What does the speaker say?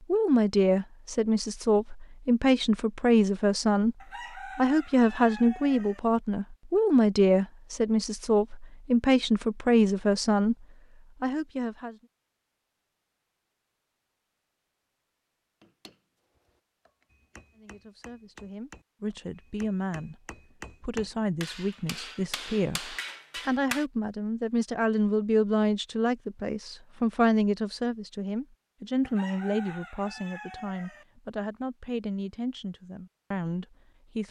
"Well, my dear," said Mrs. Thorpe, impatient for praise of her son, "I hope you have had an agreeable partner." "Well, my dear," said Mrs. Thorpe, impatient for praise of her son, "I hope you have had..." Finding it of service to him. "Richard, be a man. Put aside this weakness, this fear." "And I hope, madam, that Mr. Allen will be obliged to like the place, from finding it of service to him." A gentleman and lady were passing at the time, but I had not paid any attention to them. Round, he